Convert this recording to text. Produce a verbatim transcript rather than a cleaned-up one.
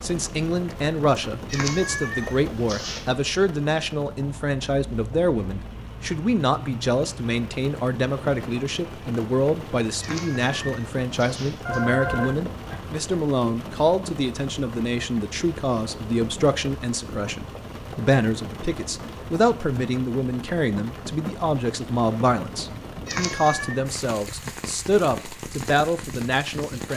since England and Russia, in the midst of the Great War, have assured the national enfranchisement of their women, should we not be jealous to maintain our democratic leadership in the world by the speedy national enfranchisement of American women? Mister Malone called to the attention of the nation the true cause of the obstruction and suppression, the banners of the pickets, without permitting the women carrying them to be the objects of mob violence. In cost to themselves, stood up to battle for the national enfranchisement